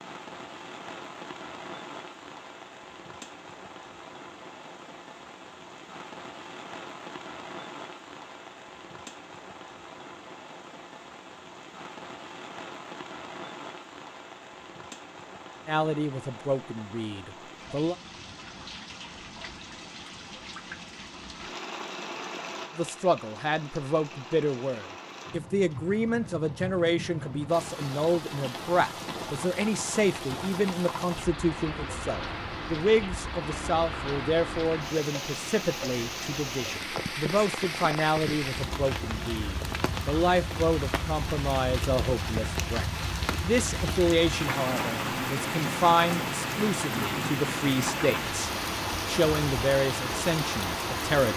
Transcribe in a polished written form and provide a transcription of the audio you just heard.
With a broken reed. The struggle had provoked bitter words. If the agreement of a generation could be thus annulled in a breath, was there any safety even in the Constitution itself? The Whigs of the South were therefore driven precipitately to division. The boasted finality was a broken reed. The lifeboat of compromise a hopeless wreck. This affiliation, however, was confined exclusively to the free states, showing the various extensions of territory.